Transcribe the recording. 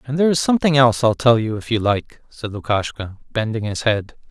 "And there is something else I'll tell you if you like," said Lukashka, bending his head.